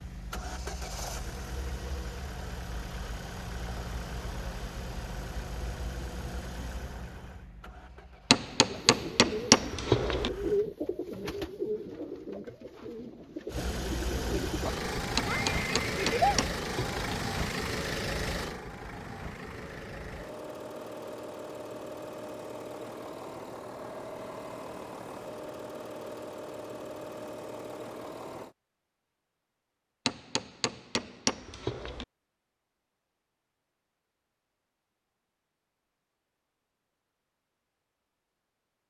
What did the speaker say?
(no speech)